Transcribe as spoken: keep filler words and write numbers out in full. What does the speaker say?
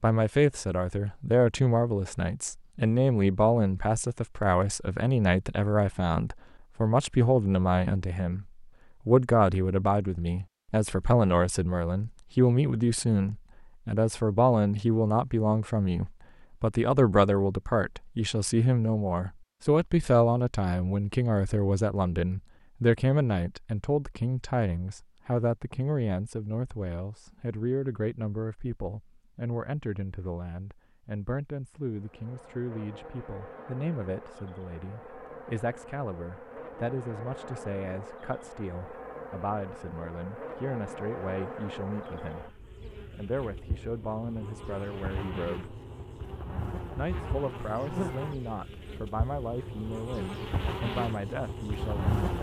"By my faith," said Arthur, "there are two marvellous knights, and namely Balin passeth of prowess of any knight that ever I found, for much beholden am I unto him. Would God he would abide with me. As for Pellinore," said Merlin, "he will meet with you soon, and as for Balin, he will not be long from you. But the other brother will depart, ye shall see him no more." So it befell on a time when King Arthur was at London, there came a knight and told the king tidings, how that the King Rience of North Wales had reared a great number of people, and were entered into the land, and burnt and slew the king's true liege people. "The name of it," said the lady, "is Excalibur, that is as much to say as cut steel." "Abide," said Merlin, "here in a straight way ye shall meet with him." And therewith he showed Balin and his brother where he rode. "Knights full of prowess, slay me not, for by my life ye may win, and by my death ye shall win."